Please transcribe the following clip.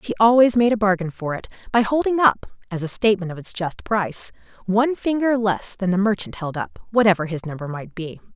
He always made a bargain for it by holding up, as a statement of its just price, 1 finger less than the merchant held up, whatever his number might be.